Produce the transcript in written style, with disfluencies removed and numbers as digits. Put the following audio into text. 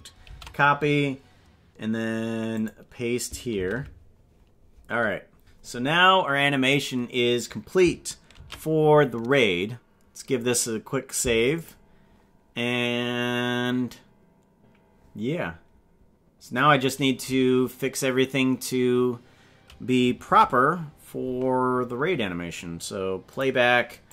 Copy, and then paste here. All right, so now our animation is complete for the raid. Let's give this a quick save. And yeah, so now I just need to fix everything to be proper for the raid animation. So playback